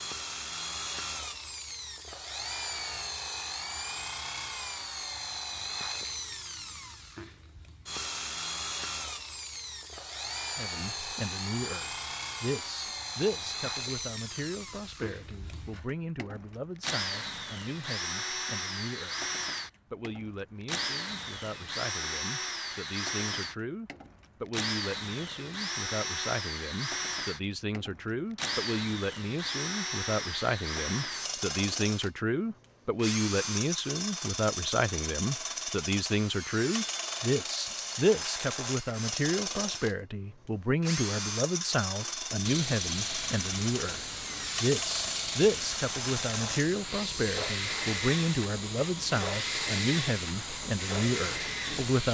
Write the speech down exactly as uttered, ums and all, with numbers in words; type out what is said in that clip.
Heaven and the new earth. This, this, coupled with our material prosperity, will bring into our beloved science a new heaven and a new earth. But will you let me assume, without reciting them, that these things are true? But will you let me assume, without reciting them, that these things are true? But will you let me assume, without reciting them, that these things are true? But will you let me assume, without reciting them, that these things are true? This, this, coupled with our material prosperity, will bring into our beloved South a new heaven and a new earth. This, this, coupled with our material prosperity, will bring into our beloved South a new heaven and a new earth. With our